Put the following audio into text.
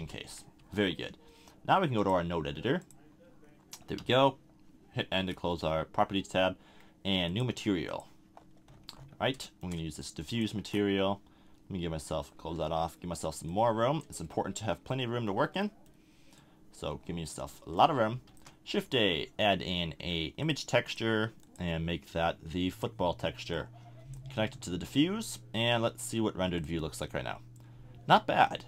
case. Very good. Now we can go to our node editor. There we go. Hit N to close our properties tab. And new material. Alright, I'm going to use this diffuse material. Let me close that off, give myself some more room. It's important to have plenty of room to work in. So give yourself a lot of room. Shift A, add in a image texture and make that the football texture. Connect it to the diffuse and let's see what rendered view looks like right now. Not bad.